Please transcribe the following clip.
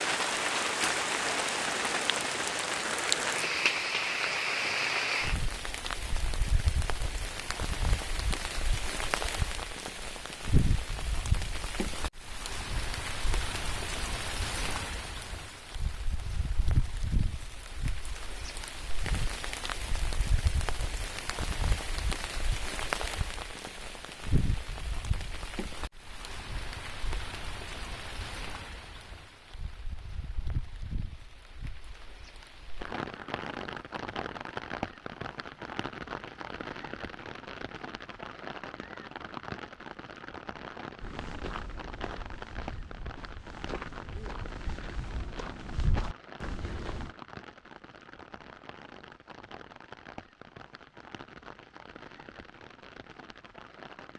(no speech)